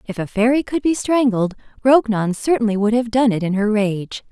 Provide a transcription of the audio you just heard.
If a fairy could be strangled, Grognon certainly would have done it in her rage.